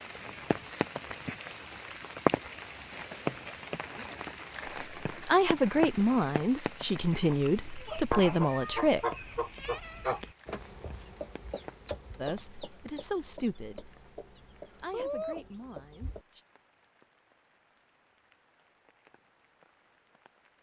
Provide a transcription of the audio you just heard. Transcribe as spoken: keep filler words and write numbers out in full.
I have a great mind," she continued, "to play them all a trick. Thus, it is so stupid. I have a great mind..."